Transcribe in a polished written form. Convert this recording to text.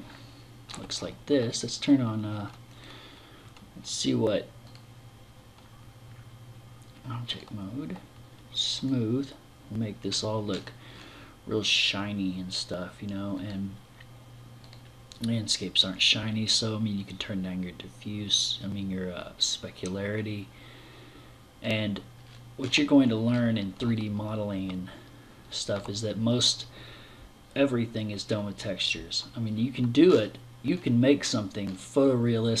looks like this. Let's turn on, let's see what object mode, smooth. We'll make this all look real shiny and stuff, you know, and landscapes aren't shiny, so I mean you can turn down your diffuse, your specularity. And what you're going to learn in 3D modeling and stuff is that most everything is done with textures. I mean, you can do it, you can make something photorealistic